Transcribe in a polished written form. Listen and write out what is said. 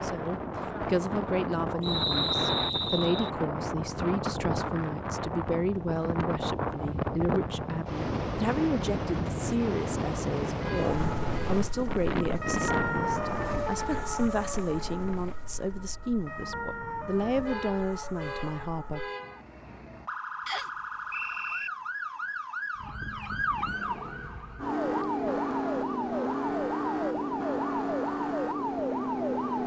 So, because of a great love and reverence, the lady caused these 3 distrustful knights to be buried well and worshipfully in a rich abbey. But having rejected the serious essays of Pyrrhon, I was still greatly exercised. I spent some vacillating months over the scheme of this book, The Lay of the Dolorous Knight, my harper.